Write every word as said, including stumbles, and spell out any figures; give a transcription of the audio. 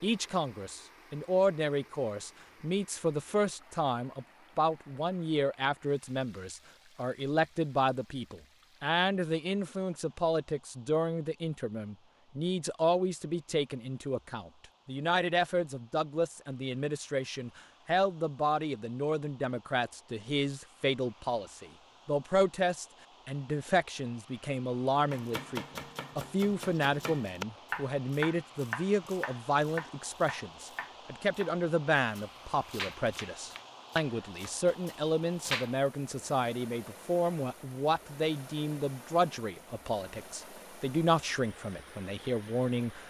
Each Congress, in ordinary course, meets for the first time about one year after its members are elected by the people, and the influence of politics during the interim needs always to be taken into account. The united efforts of Douglas and the administration held the body of the Northern Democrats to his fatal policy, though protests and defections became alarmingly frequent. A few fanatical men who had made it the vehicle of violent expressions had kept it under the ban of popular prejudice. Languidly, certain elements of American society may perform what they deem the drudgery of politics. They do not shrink from it when they hear warning